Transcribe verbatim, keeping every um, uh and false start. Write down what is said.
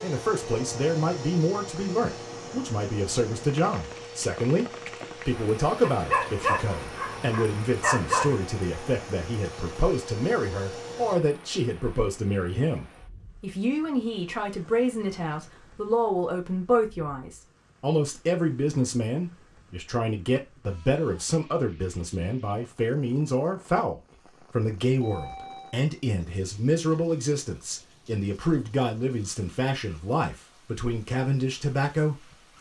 In the first place, there might be more to be learned, which might be of service to John. Secondly, people would talk about it if she could, and would invent some story to the effect that he had proposed to marry her, or that she had proposed to marry him. If you and he try to brazen it out, the law will open both your eyes. Almost every businessman is trying to get the better of some other businessman by fair means or foul, from the gay world, and end his miserable existence in the approved Guy Livingston fashion of life between Cavendish tobacco